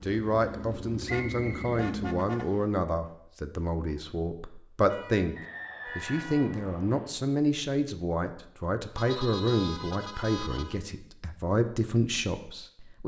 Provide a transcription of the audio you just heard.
"Do right often seems unkind to one or another," said the Mouldiestwarp. "But think, if you think there are not so many shades of white, try to paper a room with white paper and get it at 5 different shops."